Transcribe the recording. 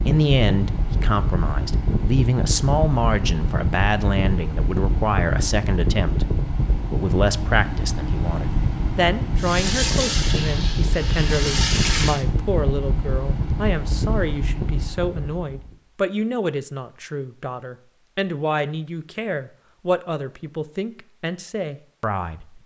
In the end, he compromised, leaving a small margin for a bad landing that would require a second attempt, but with less practice than he wanted. Then, drawing her closer to him, he said tenderly, "My poor little girl, I am sorry you should be so annoyed, but you know it is not true, daughter. And why need you care what other people think and say?" Pride.